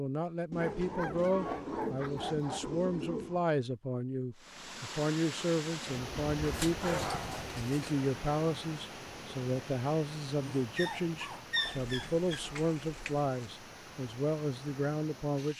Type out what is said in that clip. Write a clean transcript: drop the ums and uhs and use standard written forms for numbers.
will not let my people go. I will send swarms of flies upon you, upon your servants and upon your people, and into your palaces, so that the houses of the Egyptians shall be full of swarms of flies, as well as the ground upon which